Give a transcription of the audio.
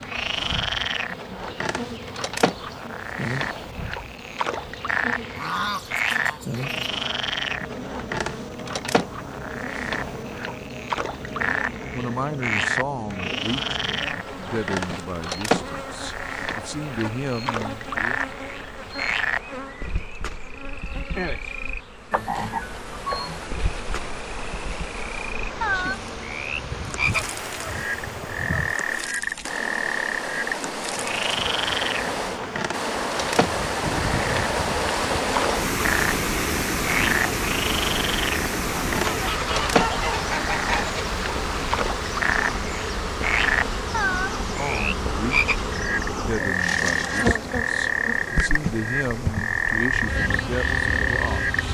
When a miner's song reached him, deadened by distance, it seemed to him... Eric. It seemed to him to issue from the depths of the rock.